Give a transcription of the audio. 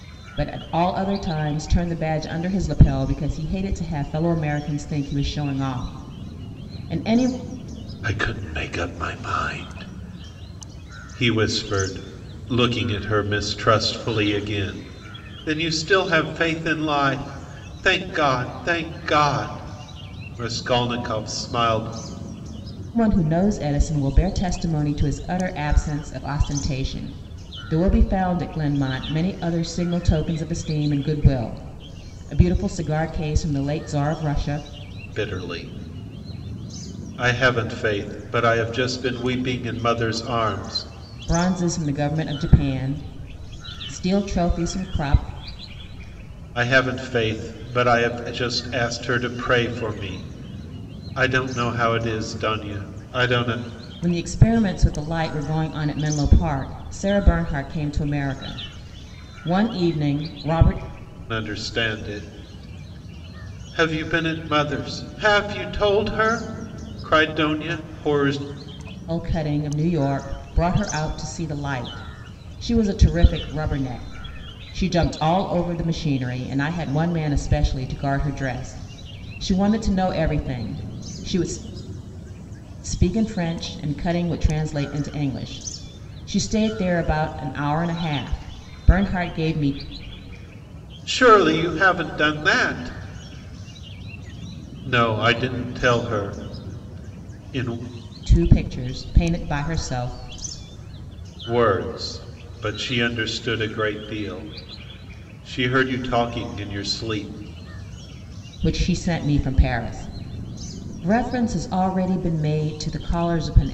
but at all other times turned the badge under his lapel because he hated to have fellow Americans think he was showing off. And I couldn't make up my mind, he whispered, looking at her mistrustfully again. Then you still have faith in life. Thank God, thank God. Raskolnikov smiled. One who knows Edison will bear testimony to his utter absence of ostentation. There will be found at Glenmont many other signal tokens of esteem and goodwill. A beautiful cigar case from the late Tsar of Russia. Bitterly. I haven't faith, but I have just been weeping in Mother's arms. Bronzes from the government of Japan. Steel trophies from Krupp. I haven't faith, but I have just asked her to pray for me. I don't know how it is, Dunya. I don't know. When the experiments with the light were going on at Menlo Park, Sarah Bernhardt came to America. One evening, Robert... Understand it. Have you been at Mother's? Have you told her? Cried Dunya, horrors. Old Cutting of New York brought her out to see the light. She was a terrific rubberneck. She jumped all over the machinery, and I had one man especially to guard her dress. She wanted to know everything. She would speak in French, and Cutting would translate into English. She stayed there about an hour and a half. Bernhardt gave me... Surely you haven't done that. No, I didn't tell her. In 2 pictures, painted by herself. Words, but she understood a great deal. She heard you talking in your sleep. Which she sent me from Paris. Reference has already been made to the collars upon